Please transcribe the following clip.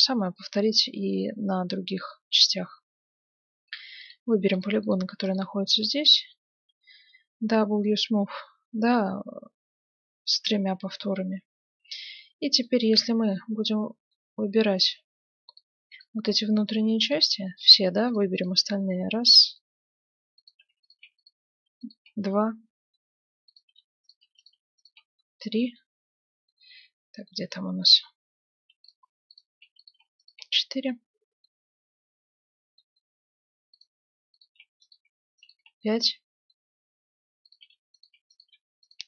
самое повторить и на других частях. Выберем полигоны, которые находятся здесь. W-Smooth, да, с 3 повторами. И теперь, если мы будем выбирать вот эти внутренние части, все, да, выберем остальные. 1, 2, 3. Так, где там у нас? 4. 5.